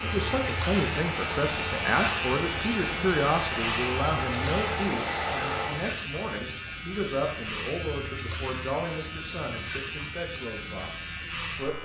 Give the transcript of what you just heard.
It was such a funny thing for Crescent to ask for that Peter's curiosity would allow him no peace, and next morning Peter leapt into Old Orchard before jolly Mr. Sun had shipped him fetch loads off.